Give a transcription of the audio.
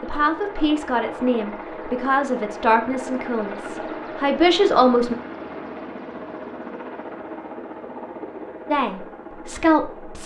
The path of peace got its name because of its darkness and coolness. How bushes almost day, scalps